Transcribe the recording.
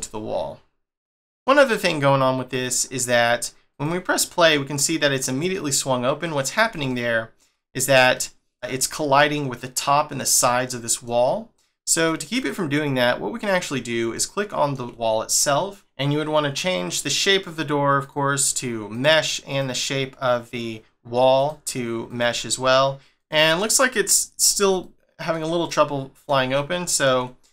to the wall. One other thing going on with this is that when we press play, we can see that it's immediately swung open. What's happening there is that it's colliding with the top and the sides of this wall. So to keep it from doing that, what we can actually do is click on the wall itself, and you would want to change the shape of the door, of course, to mesh, and the shape of the wall to mesh as well. And it looks like it's still having a little trouble flying open, so